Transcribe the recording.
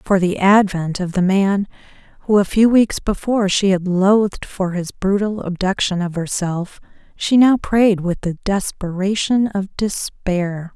for the advent of the man who a few weeks before she had loathed for his brutal abduction of herself, she now prayed with the desperation of despair.